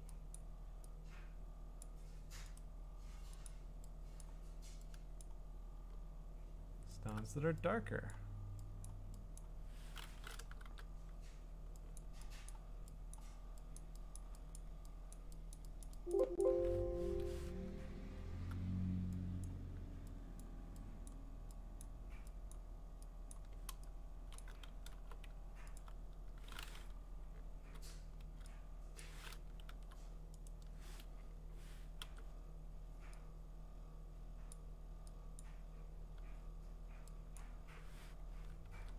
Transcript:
Stones that are darker.